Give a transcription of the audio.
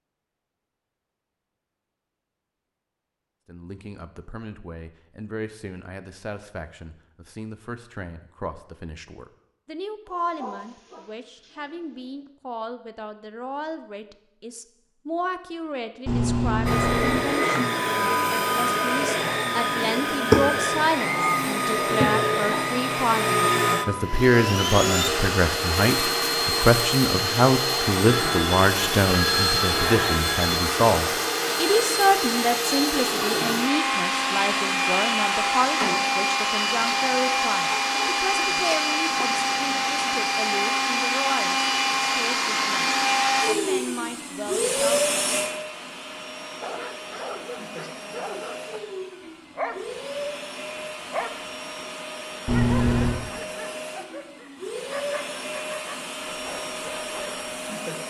Then linking up the permanent way, and very soon I had the satisfaction of seeing the first train cross the finished work. The new Parliament, which, having been called without the royal writ, is more accurately described as a convention, at length he broke silence and declared for a free Parliament. As the piers and abutments progressed in height, the question of how to lift the large stones into their positions had to be solved. It is certain that simplicity and neatness like it were not the qualities which the conjuncture required. The Presbyterians obstinately stood aloof from the royalists, stayed with them. Many men might well doubt them.